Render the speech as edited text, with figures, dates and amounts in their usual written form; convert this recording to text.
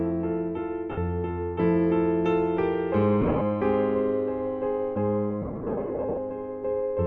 (no speech)